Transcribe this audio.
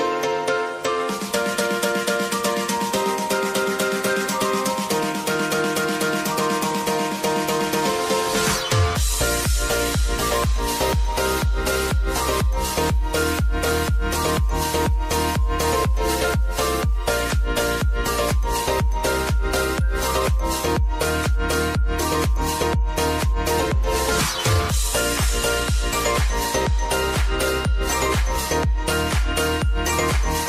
(no speech)